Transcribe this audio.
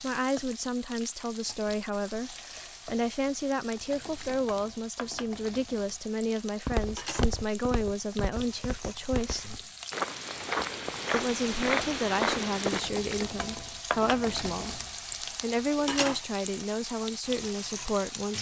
My eyes would sometimes tell the story, however, and I fancy that my tearful farewells must have seemed ridiculous to many of my friends, since my going was of my own cheerful choice. It was imperative that I should have an assured income, however small, and everyone who has tried it knows how uncertain a support once